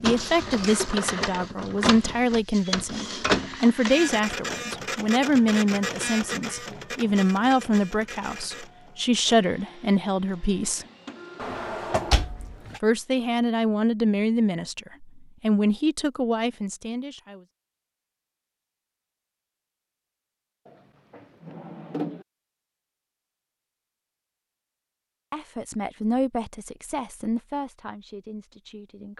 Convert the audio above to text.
The effect of this piece of doggerel was entirely convincing, and for days afterwards, whenever Minnie meant the Simpsons, even a mile from the brick house, she shuddered and held her peace. First they had it I wanted to marry the minister, and when he took a wife in Standish, I was... Efforts met with no better success than the first time she had instituted in